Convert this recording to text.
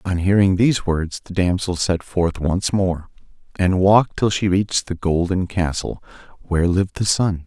On hearing these words, the damsel set forth once more, and walked till she reached the golden castle, where lived the sun.